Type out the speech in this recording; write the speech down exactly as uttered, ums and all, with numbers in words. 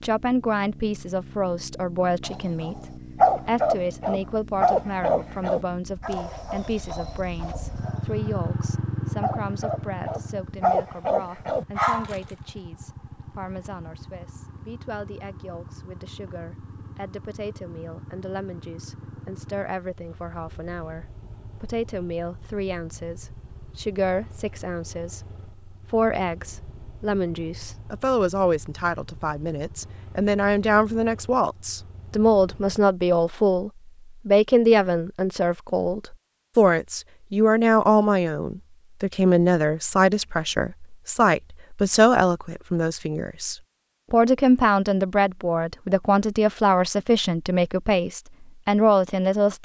Chop and grind pieces of roast or boiled chicken meat. Add to it an equal part of marrow from the bones of beef and pieces of brains, three yolks, some crumbs of bread soaked in milk or broth, and some grated cheese, Parmesan or Swiss. Beat well the egg yolks with the sugar, add the potato meal and the lemon juice, and stir everything for half an hour. Potato meal, three ounces. Sugar, six ounces. Four eggs. Lemon juice. A fellow is always entitled to five minutes, and then I am down for the next waltz. The mold must not be all full. Bake in the oven and serve cold. Florence, you are now all my own. There came another, slightest pressure, slight, but so eloquent from those fingers. Pour the compound on the breadboard with a quantity of flour sufficient to make a paste, and roll it in little